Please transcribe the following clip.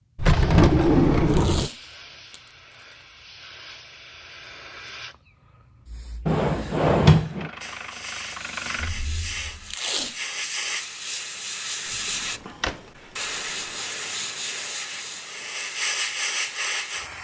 (no speech)